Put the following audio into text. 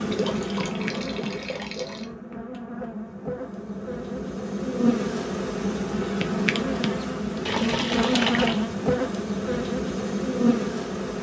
(no speech)